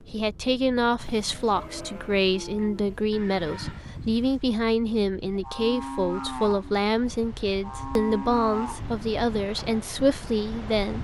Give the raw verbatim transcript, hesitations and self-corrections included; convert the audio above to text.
He had taken off his flocks to graze in the green meadows, leaving behind him in the cave folds full of lambs and kids in the bonds of the others, and swiftly then